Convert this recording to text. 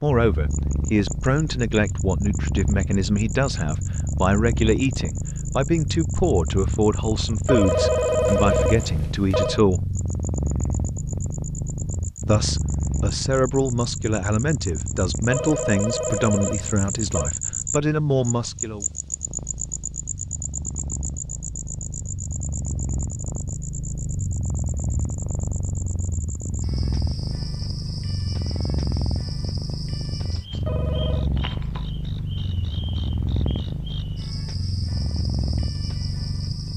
Moreover, he is prone to neglect what nutritive mechanism he does have by irregular eating, by being too poor to afford wholesome foods, and by forgetting to eat at all. Thus, a cerebral muscular alimentive does mental things predominantly throughout his life, but in a more muscular way.